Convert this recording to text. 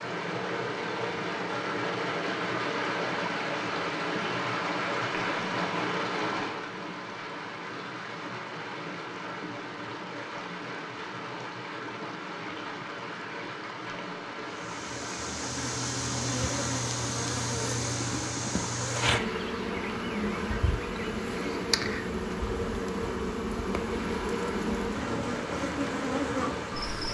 (no speech)